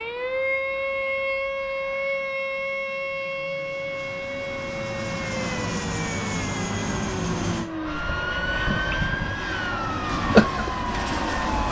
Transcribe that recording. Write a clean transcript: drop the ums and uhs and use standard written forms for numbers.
(no speech)